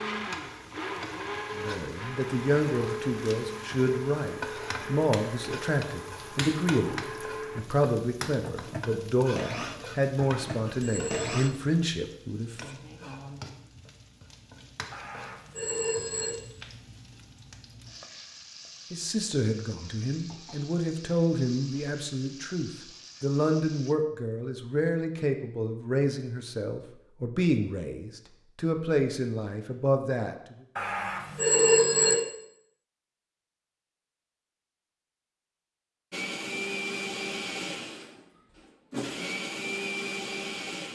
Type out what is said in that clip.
that the younger of the two girls should write. Maud was attractive and agreeable, and probably clever, but Dora had more spontaneity. In friendship, you would have... His sister had gone to him and would have told him the absolute truth. The London work girl is rarely capable of raising herself, or being raised, to a place in life above that.